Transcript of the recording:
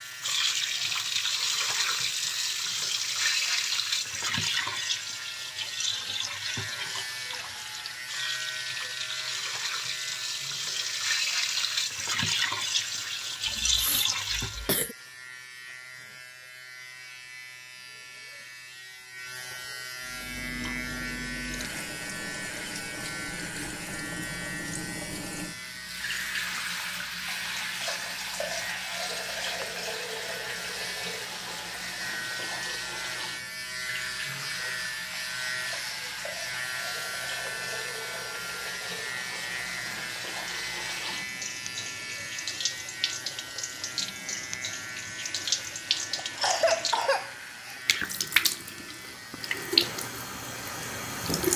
(no speech)